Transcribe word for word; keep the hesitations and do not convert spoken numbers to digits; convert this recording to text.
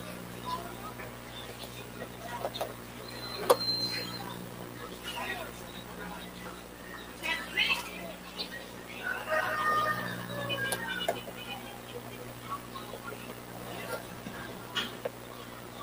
(no speech)